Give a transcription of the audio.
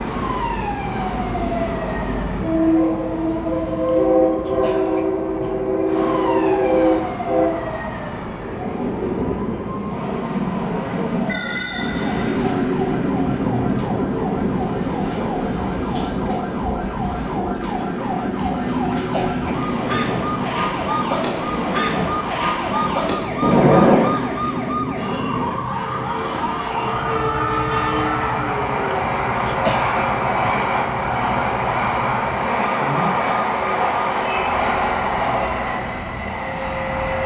(no speech)